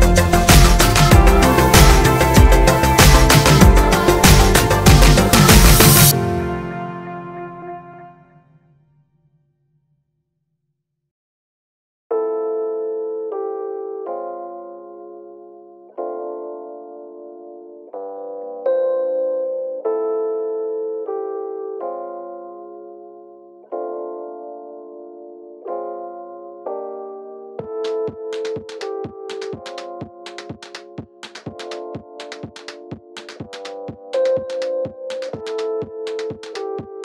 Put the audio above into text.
(no speech)